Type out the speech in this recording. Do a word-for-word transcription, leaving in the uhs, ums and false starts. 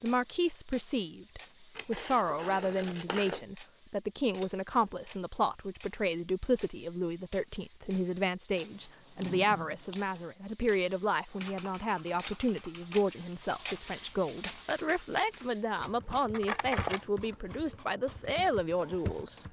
The marquise perceived, with sorrow rather than indignation, that the king was an accomplice in the plot which betrayed the duplicity of Louis the Thirteenth in his advanced age, and the avarice of Mazarin at a period of life when he had not had the opportunity of gorging himself with French gold. "But reflect, madame, upon the effect which will be produced by the sale of your jewels.